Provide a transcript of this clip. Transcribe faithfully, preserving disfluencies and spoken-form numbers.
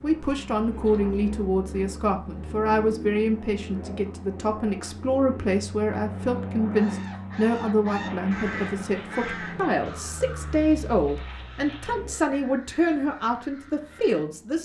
We pushed on accordingly towards the escarpment, for I was very impatient to get to the top and explore a place where I felt convinced no other white man had ever set foot. Child, six days old, and Tant Sunny would turn her out into the fields. This